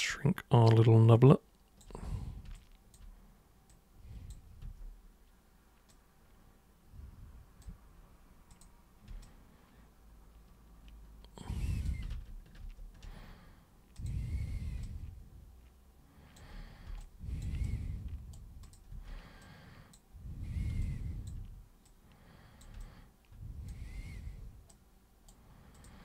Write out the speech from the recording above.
Shrink our little nubbler.